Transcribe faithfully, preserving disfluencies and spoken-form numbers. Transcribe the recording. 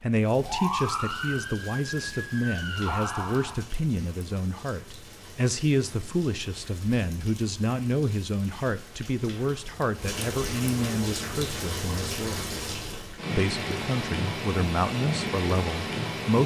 and they all teach us that he is the wisest of men who has the worst opinion of his own heart, as he is the foolishest of men who does not know his own heart to be the worst heart that ever any man was cursed with in this world. Base of the country, whether mountainous or level, most